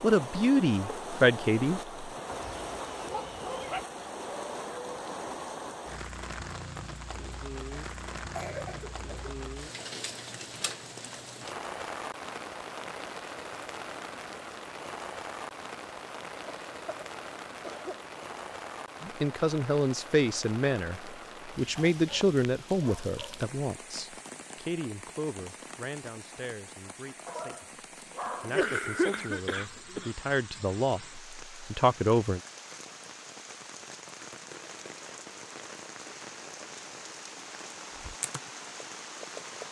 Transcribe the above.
What a beauty, cried Katie. In Cousin Helen's face and manner, which made the children at home with her at once. Katie and Clover ran downstairs in great excitement, and after consulting a little, retired to the loft and talked it over.